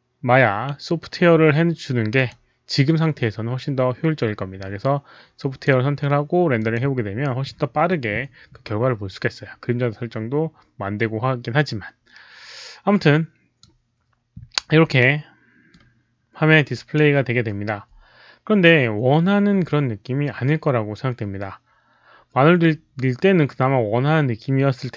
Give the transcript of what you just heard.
마야 소프트웨어를 해주는 게 지금 상태에서는 훨씬 더 효율적일 겁니다. 그래서 소프트웨어를 선택을 하고 렌더링 해보게 되면 훨씬 더 빠르게 그 결과를 볼 수가 있어요. 그림자 설정도 안 되고 하긴 하지만 아무튼 이렇게 화면에 디스플레이가 되게 됩니다. 그런데 원하는 그런 느낌이 아닐 거라고 생각됩니다. 마늘 릴 때는 그나마 원하는 느낌이었을